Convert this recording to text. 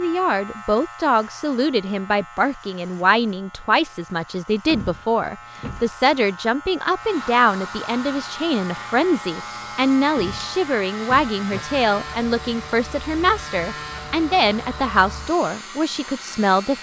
the yard, both dogs saluted him by barking and whining twice as much as they did before, the setter jumping up and down at the end of his chain in a frenzy, and Nellie shivering, wagging her tail, and looking first at her master and then at the house door, where she could smell the